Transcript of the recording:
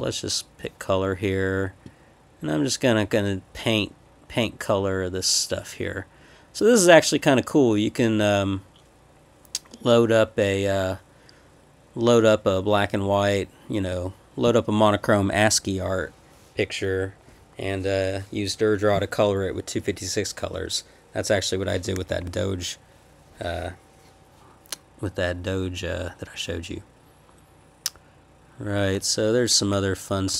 let's just pick color here, and I'm just gonna paint color this stuff here. So this is actually kind of cool. You can load up a black and white, load up a monochrome ASCII art picture and use DirDraw to color it with 256 colors. That's actually what I did with that Doge that I showed you. Right, so there's some other fun stuff.